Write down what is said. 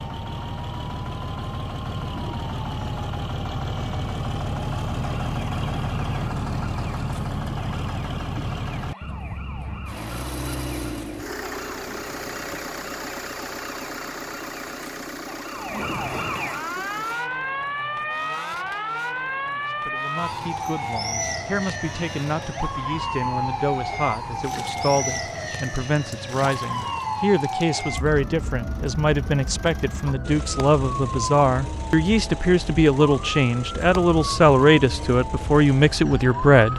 Not keep good long. Care must be taken not to put the yeast in when the dough is hot, as it will scald it, and prevents its rising. Here the case was very different, as might have been expected from the Duke's love of the bizarre. Your yeast appears to be a little changed. Add a little saleratus to it before you mix it with your bread.